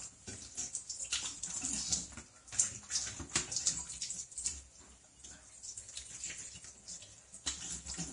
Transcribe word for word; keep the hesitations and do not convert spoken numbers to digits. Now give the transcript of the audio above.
(no speech)